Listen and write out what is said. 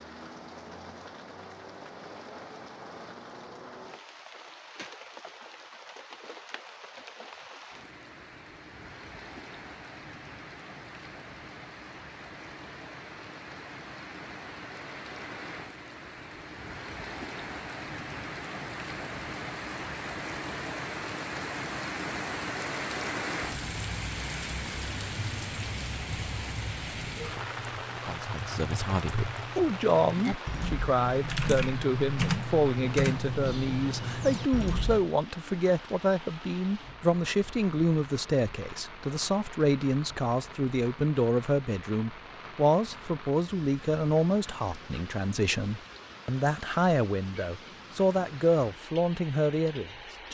Service Hardywood. "Oh, John," she cried, turning to him and falling again to her knees, "I do so want to forget what I have been." From the shifting gloom of the staircase to the soft radiance cast through the open door of her bedroom was, for poor Zuleika, an almost heartening transition. And that higher window saw that girl flaunting her earrings,